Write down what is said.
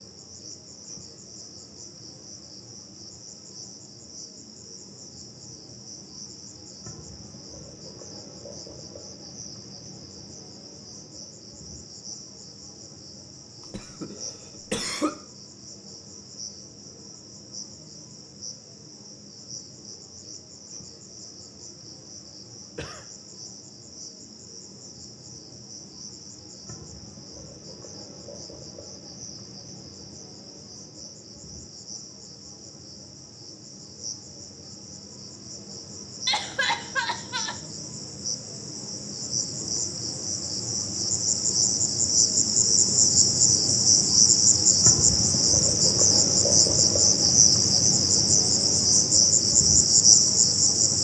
(no speech)